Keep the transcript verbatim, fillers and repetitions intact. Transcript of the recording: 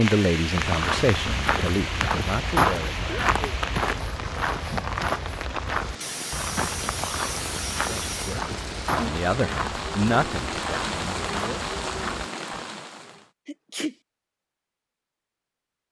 the ladies in conversation. Khalid, not too worried. And the other, nothing.